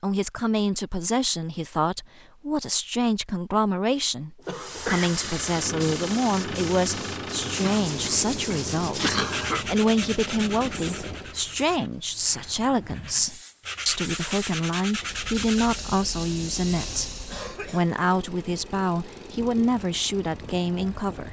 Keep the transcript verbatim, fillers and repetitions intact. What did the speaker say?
On his coming into possession he thought, "What a strange conglomeration!" Coming to possess a little more, it was, "Strange, such a result!" And when he became wealthy, "Strange, such elegance!" With hook and line he did not also use a net. When out with his bow he would never shoot at game in cover.